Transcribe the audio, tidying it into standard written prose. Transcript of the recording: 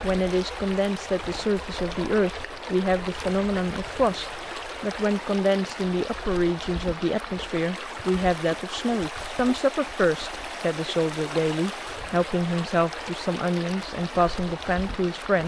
When it is condensed at the surface of the Earth, we have the phenomenon of frost, but when condensed in the upper regions of the atmosphere, we have that of snow. "Some supper first," said the soldier gaily, helping himself to some onions and passing the pan to his friend.